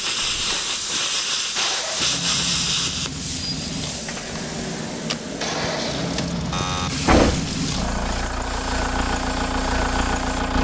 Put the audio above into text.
(no speech)